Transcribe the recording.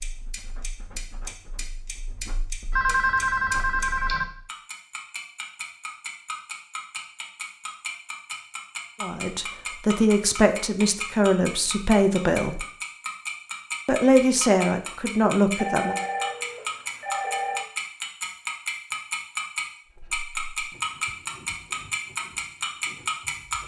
That he expected Mr. Kohlheps to pay the bill. But Lady Sarah could not look at them.